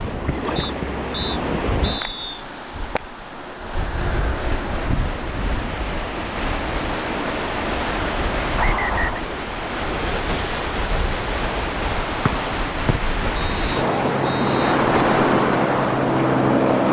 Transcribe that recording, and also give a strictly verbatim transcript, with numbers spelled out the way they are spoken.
(no speech)